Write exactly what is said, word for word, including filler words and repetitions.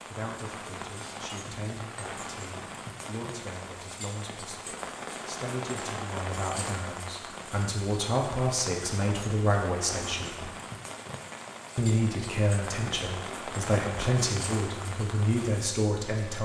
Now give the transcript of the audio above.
Without difficulties, she obtained her property in order to end it as long as possible. Stella jittered along without her hands, and towards half past six made for the railway station. They needed care and attention, as they had plenty of wood and could renew their store at any time.